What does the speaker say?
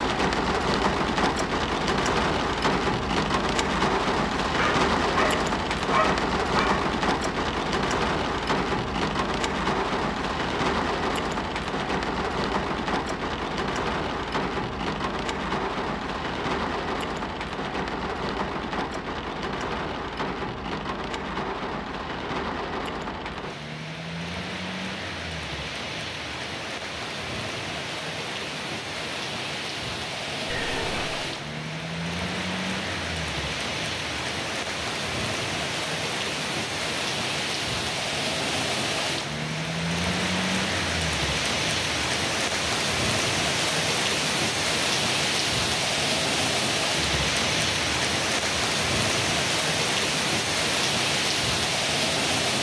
(no speech)